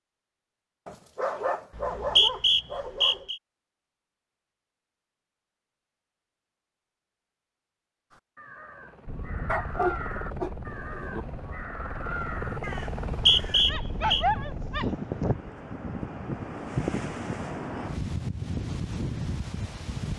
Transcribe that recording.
(no speech)